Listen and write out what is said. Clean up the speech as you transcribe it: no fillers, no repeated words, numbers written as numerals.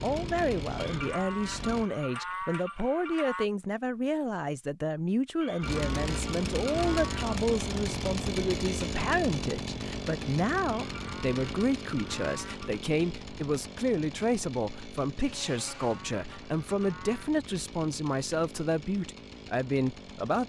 All very well in the early Stone Age, when the poor dear things never realized that their mutual endearments meant all the troubles and responsibilities of parentage. But now, they were great creatures. They came, it was clearly traceable, from picture sculpture, and from a definite response in myself to their beauty. I've been about